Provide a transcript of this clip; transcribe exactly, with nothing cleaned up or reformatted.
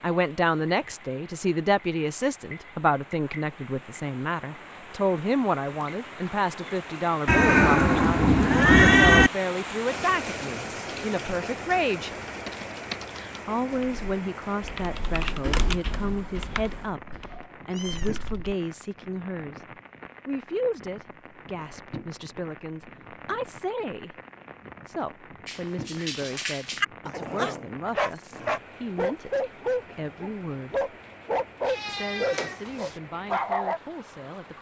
I went down the next day to see the deputy assistant about a thing connected with the same matter, told him what I wanted, and passed a fifty dollar bill across the counter. The fellow fairly threw it back at me, in a perfect rage. Always when he crossed that threshold he had come with his head up and his wistful gaze seeking hers. "Refused it?" gasped Mister Spillikins. "I say!" So, when Mister Newberry said, "It's worse than Russia," he meant it, every word. Says that the city has been buying coal wholesale at the